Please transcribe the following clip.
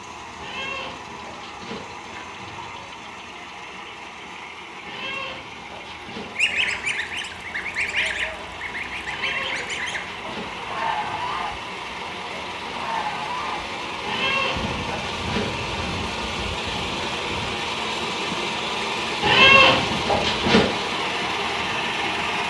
(no speech)